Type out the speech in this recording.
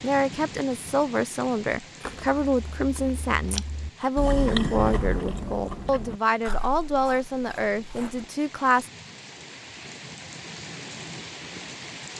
They are kept in a silver cylinder, covered with crimson satin, heavily embroidered with gold. God divided all dwellers on the earth into two classes.